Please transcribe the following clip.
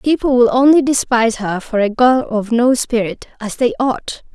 People will only despise her for a girl of no spirit, as they ought.